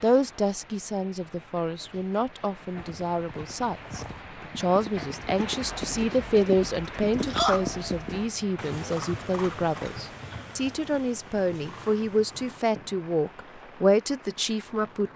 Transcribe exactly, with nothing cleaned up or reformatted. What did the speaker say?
Those dusky sons of the forest were not often desirable sights. Charles was just anxious to see the feathers and painted faces of these heathens as if they were brothers. Seated on his pony, for he was too fat to walk, waited the chief Maputa.